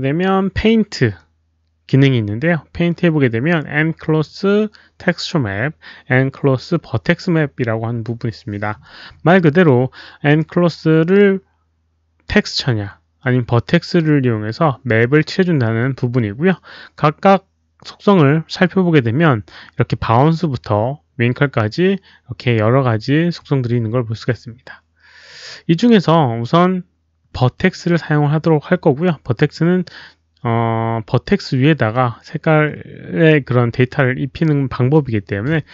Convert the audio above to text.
되면 페인트 기능이 있는데요. 페인트 해보게 되면 enclose texture map, enclose vertex map이라고 하는 부분이 있습니다. 말 그대로 enclose를 텍스처냐 아니면 버텍스를 이용해서 맵을 칠해준다는 부분이고요. 각각 속성을 살펴보게 되면 이렇게 바운스부터 윙클까지 이렇게 여러 가지 속성들이 있는 걸 볼 수가 있습니다. 이 중에서 우선 버텍스를 사용을 하도록 할 거고요. 버텍스는 버텍스 위에다가 색깔의 그런 데이터를 입히는 방법이기 때문에